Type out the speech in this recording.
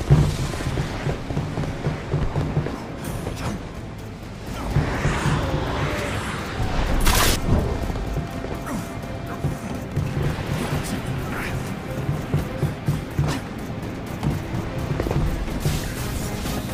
(no speech)